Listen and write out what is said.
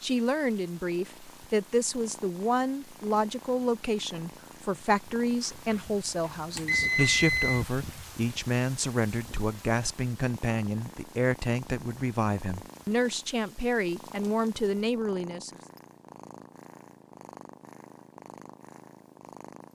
She learned, in brief, that this was the one logical location for factories and wholesale houses. His shift over, each man surrendered to a gasping companion the air tank that would revive him. Nurse Champ Perry and warmed to the neighborliness